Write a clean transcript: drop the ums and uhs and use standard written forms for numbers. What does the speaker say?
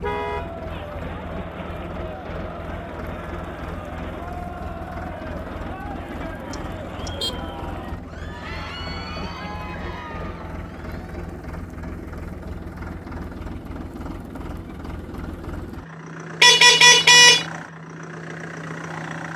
(no speech)